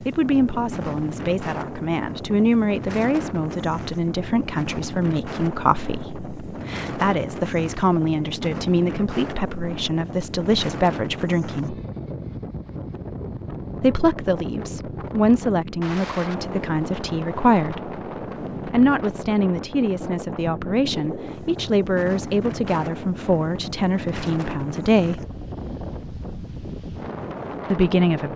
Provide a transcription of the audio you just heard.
It would be impossible in the space at our command to enumerate the various modes adopted in different countries for making coffee. That is the phrase commonly understood to mean the complete preparation of this delicious beverage for drinking. They pluck the leaves, when selecting them according to the kinds of tea required. And notwithstanding the tediousness of the operation, each laborer is able to gather from 4 to 10 or 15 pounds a day. The beginning of a